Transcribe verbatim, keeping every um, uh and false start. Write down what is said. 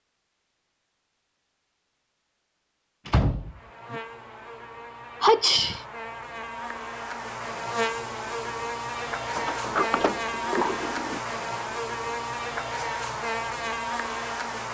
Hutch!